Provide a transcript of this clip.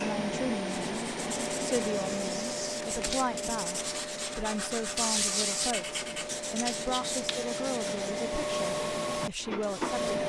My intruding there, said the old man, with a polite bow, but I'm so fond of little folks, and I've brought this little girl of yours a picture, if she will accept it.